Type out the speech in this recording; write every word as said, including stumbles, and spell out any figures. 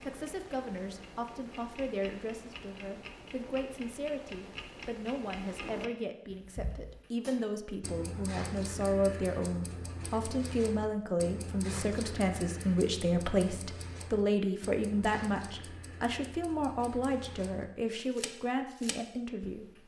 Successive governors often offer their addresses to her with great sincerity, but no one has ever yet been accepted. Even those people who have no sorrow of their own often feel melancholy from the circumstances in which they are placed. The lady, for even that much, I should feel more obliged to her if she would grant me an interview.